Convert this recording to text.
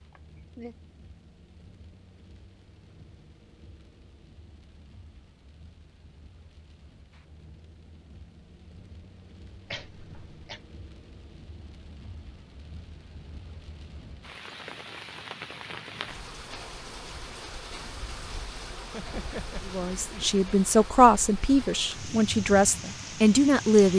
네. Was she had been so cross and peevish when she dressed them, and do not live